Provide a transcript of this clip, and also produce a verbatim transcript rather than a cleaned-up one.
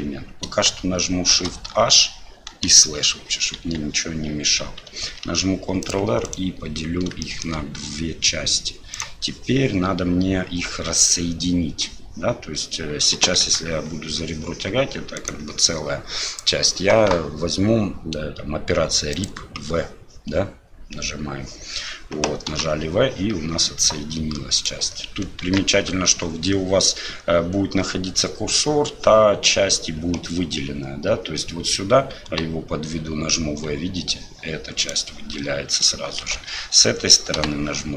Пока что нажму Shift-H и слэш вообще, чтобы мне ничего не мешало. Нажму контрол-эр и поделю их на две части. Теперь надо мне их рассоединить. Да, то есть сейчас, если я буду за ребро тягать, это как бы целая часть. Я возьму, да, там операция рип V, да, нажимаем. Вот, нажали V, и у нас отсоединилась часть. Тут примечательно, что где у вас э, будет находиться курсор, та часть и будет выделенная. Да? То есть вот сюда, а его подведу, нажму V, видите, эта часть выделяется сразу же. С этой стороны нажму